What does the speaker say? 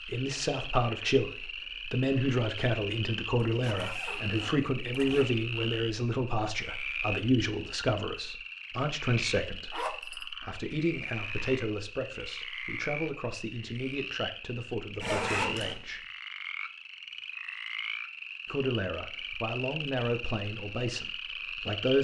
In this south part of Chile, the men who drive cattle into the Cordillera and who frequent every ravine where there is a little pasture are the usual discoverers. March 22nd. After eating our potato-less breakfast, we travel across the intermediate tract to the foot of the Portillo Range. Cordillera, by a long narrow plain or basin, like those